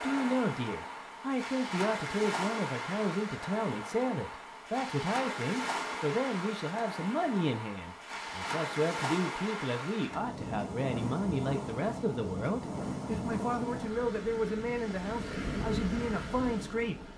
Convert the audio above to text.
No, dear. I think we ought to take one of our cows into town and sell it. That's what I think, for then we shall have some money in hand. And such well-to-do people as we ought to have ready money like the rest of the world. If my father were to know that there was a man in the house, I should be in a fine scrape.